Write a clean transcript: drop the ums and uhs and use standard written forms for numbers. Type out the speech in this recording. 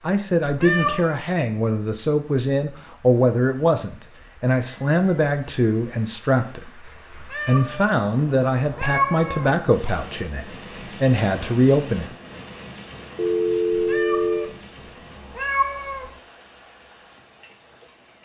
I said I didn't care a hang whether the soap was in or whether it wasn't, and I slammed the bag to and strapped it, and found that I had packed my tobacco pouch in it and had to reopen it.